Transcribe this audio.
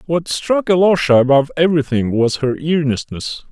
What struck Alyosha above everything was her earnestness.